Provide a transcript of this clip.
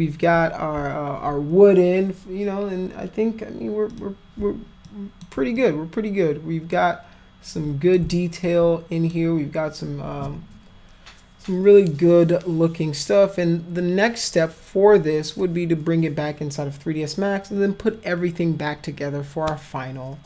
We've got our wood in, you know, and I mean we're pretty good. We're pretty good. We've got some good detail in here. We've got some really good looking stuff, and the next step for this would be to bring it back inside of 3ds Max and then put everything back together for our final